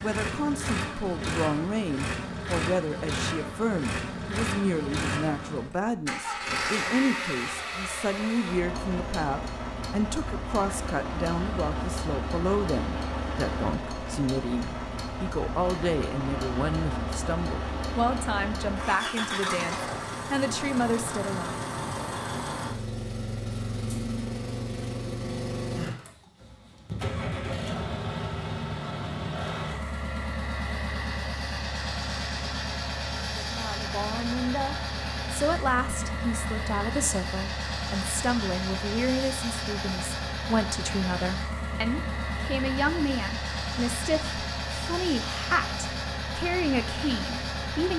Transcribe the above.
Whether Constance pulled the wrong rein, or whether, as she affirmed, it was merely his natural badness, in any case, he suddenly veered from the path and took a cross-cut down the rocky slope below them. "That donk, signorina. He go all day and never one little stumble." Wild Thyme jumped back into the dance, and the tree mother stood alone. So at last, he slipped out of the circle, and stumbling with weariness and sleepiness, went to Tree Mother. And came a young man in a stiff, funny hat, carrying a cane,